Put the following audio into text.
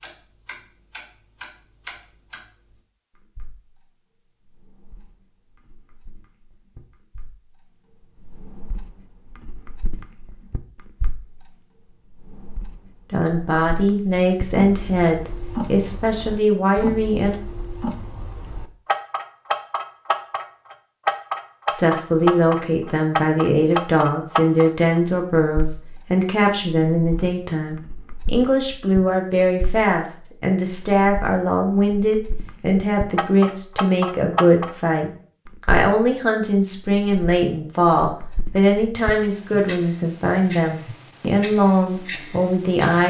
Down body, legs, and head, especially wiry and successfully locate them by the aid of dogs in their dens or burrows and capture them in the daytime. English Blue are very fast, and the stag are long-winded and have the grit to make a good fight. I only hunt in spring and late in fall, but any time is good when you can find them. And long, over the eye.